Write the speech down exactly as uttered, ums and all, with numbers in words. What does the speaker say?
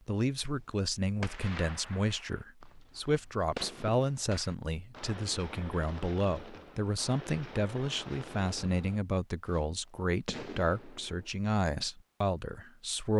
The leaves were glistening with condensed moisture. Swift drops fell incessantly to the soaking ground below. There was something devilishly fascinating about the girl's great, dark, searching eyes. Wilder swirled